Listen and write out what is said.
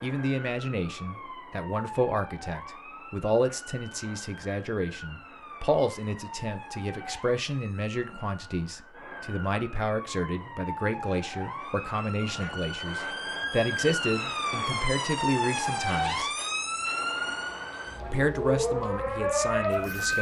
Even the imagination, that wonderful architect, with all its tendencies to exaggeration, palls in its attempt to give expression in measured quantities to the mighty power exerted by the great glacier or combination of glaciers that existed in comparatively recent times. Prepared to rest the moment he had signed they were discovered.